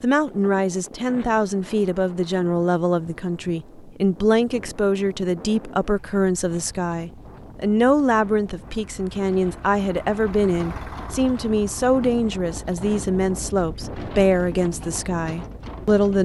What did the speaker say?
The mountain rises 10,000 feet above the general level of the country, in blank exposure to the deep upper currents of the sky, and no labyrinth of peaks and canyons I had ever been in seemed to me so dangerous as these immense slopes, bare against the sky. Little